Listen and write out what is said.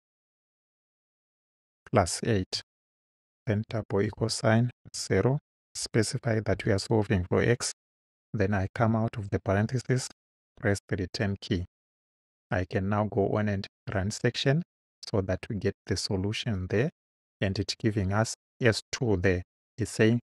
plus 8. Then double equal sign 0. Specify that we are solving for x. Then I come out of the parenthesis, press the return key. I can now go on and run section so that we get the solution there, and it's giving us S2 there. It's saying